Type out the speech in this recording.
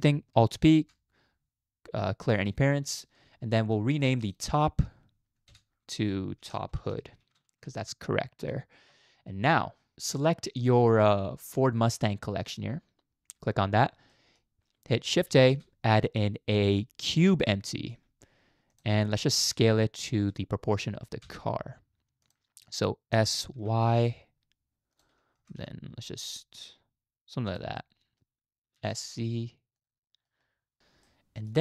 thing, Alt-P, clear any parents, and then we'll rename the top to top hood, because that's correct there. And now, select your Ford Mustang collection here. Click on that. Hit Shift-A, add in a cube empty. And let's just scale it to the proportion of the car. So SY, then let's just, something like that. SC. And then